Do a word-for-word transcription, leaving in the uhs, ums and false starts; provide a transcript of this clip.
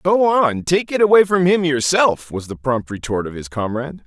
"Go on, take it away from him yourself," was the prompt retort of his comrade.